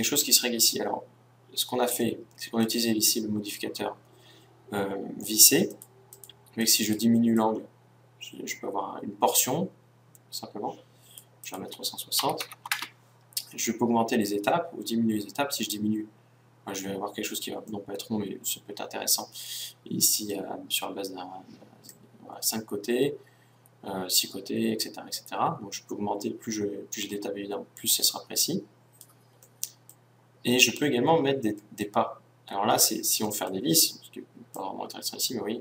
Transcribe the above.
les choses qui se règlent ici. Alors, ce qu'on a fait, c'est qu'on a utilisé ici le modificateur vissé. Donc, si je diminue l'angle, je peux avoir une portion, tout simplement. Je vais remettre 360. Je peux augmenter les étapes ou diminuer les étapes. Si je diminue, je vais avoir quelque chose qui va non pas être rond, mais ça peut être intéressant. Et ici, sur la base d'un 5 côtés, 6 côtés, etc., etc. Donc je peux augmenter, plus j'ai d'étapes évidemment, plus ça sera précis. Et je peux également mettre des pas. Alors là, si on veut faire des vis, ce qui n'est pas vraiment intéressant ici, mais oui,